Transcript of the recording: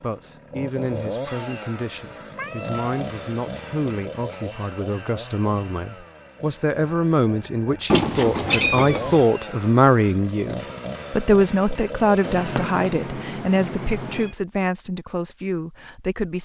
But, even in his present condition, his mind was not wholly occupied with Augusta Mildmay. Was there ever a moment in which he thought that I thought of marrying you? But there was no thick cloud of dust to hide it, and as the picked troops advanced into close view, they could be